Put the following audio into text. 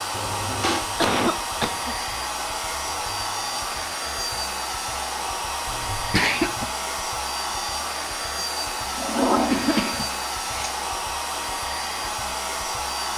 (no speech)